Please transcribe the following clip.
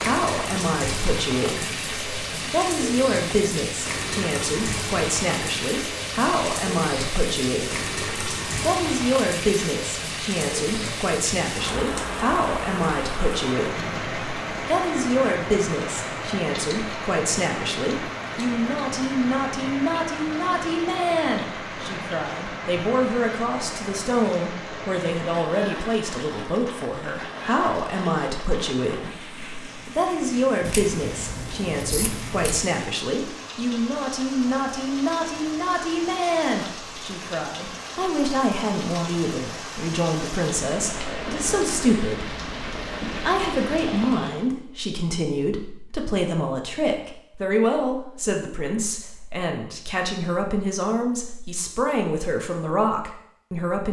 How am I to put you in? That is your business, she answered quite snappishly. How am I to put you in? That is your business, she answered quite snappishly. How am I to put you in? That is your business, she answered quite snappishly. You naughty, naughty, naughty, naughty man, she cried. They bore her across to the stone where they had already placed a little boat for her. How am I to put you in? That is your business, she answered quite snappishly. You naughty, naughty, naughty, naughty man, she cried. I wish I hadn't one either, rejoined the princess. It is so stupid. I have a great mind, she continued, to play them all a trick. Very well, said the prince, and catching her up in his arms, he sprang with her from the rock.